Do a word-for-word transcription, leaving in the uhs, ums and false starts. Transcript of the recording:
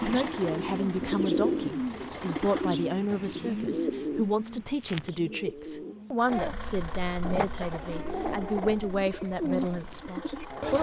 Pinocchio, having become a donkey, is bought by the owner of a circus who wants to teach him to do tricks. "I wonder," said Dan meditatively as we went away from that redolent spot, "what